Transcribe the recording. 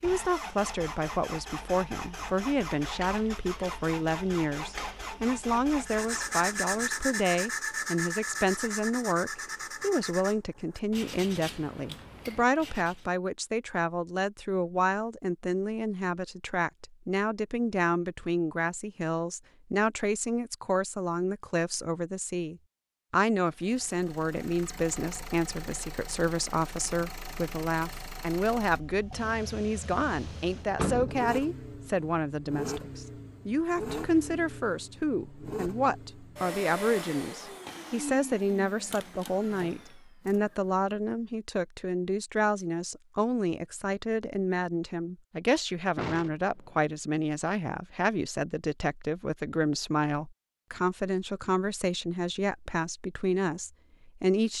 He was not flustered by what was before him, for he had been shadowing people for 11 years, and as long as there was $5 per day and his expenses in the work, he was willing to continue indefinitely. The bridle path by which they traveled led through a wild and thinly inhabited tract, now dipping down between grassy hills, now tracing its course along the cliffs over the sea. "I know if you send word it means business," answered the Secret Service officer with a laugh. "And we'll have good times when he's gone. Ain't that so, Caddy?" said one of the domestics. "You have to consider first who and what are the Aborigines. He says that he never slept the whole night, and that the laudanum he took to induce drowsiness only excited and maddened him." "I guess you haven't rounded up quite as many as I have you?" said the detective with a grim smile. "Confidential conversation has yet passed between us, and each